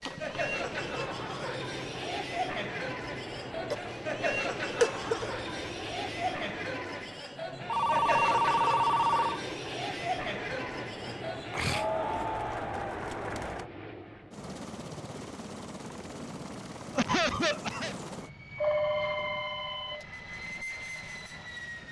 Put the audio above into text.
(no speech)